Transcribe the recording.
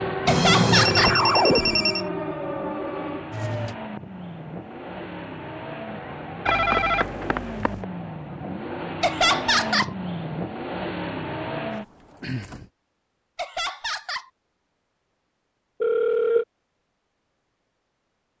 (no speech)